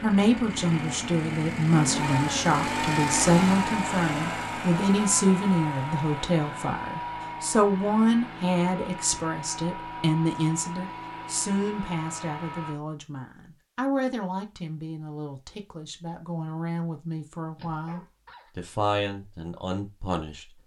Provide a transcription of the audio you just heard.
Her neighbors understood it and must have been shocked to be suddenly confronted with any souvenir of the hotel fire. So one had expressed it, and the incident soon passed out of the village mind. I rather liked him being a little ticklish about going around with me for a while. Defiant and unpunished,